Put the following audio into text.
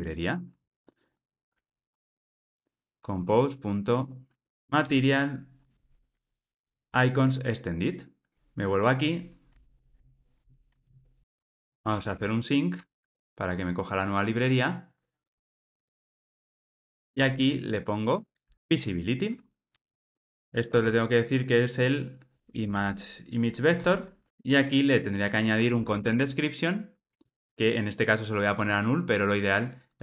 librería. Compose.material icons extended. Me vuelvo aquí. Vamos a hacer un sync para que me coja la nueva librería. Y aquí le pongo visibility. Esto le tengo que decir que es el image vector. Y aquí le tendría que añadir un content description, que en este caso se lo voy a poner a null, pero lo ideal